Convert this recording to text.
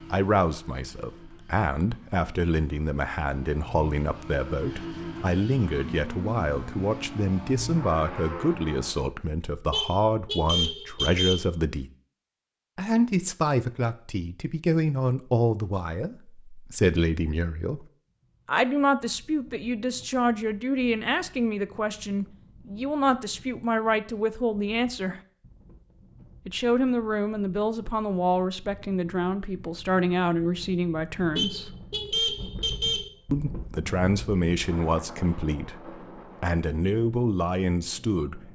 I roused myself, and, after lending them a hand in hauling up their boat, I lingered yet a while to watch them disembark a goodly assortment of the hard-won treasures of the deep. "And is 5 o'clock tea to be going on all the while?" said Lady Muriel. "I do not dispute that you discharge your duty in asking me the question. You will not dispute my right to withhold the answer." It showed him the room and the bills upon the wall respecting the drowned people starting out and receding by turns. The transformation was complete, and a noble lion stood